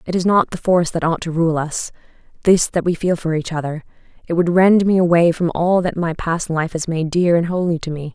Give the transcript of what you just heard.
It is not the force that ought to rule us, this that we feel for each other. It would rend me away from all that my past life has made dear and holy to me.